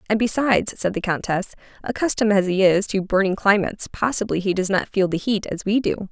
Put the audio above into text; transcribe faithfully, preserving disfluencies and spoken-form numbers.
And besides, said the Countess, accustomed as he is to burning climates, possibly he does not feel the heat as we do.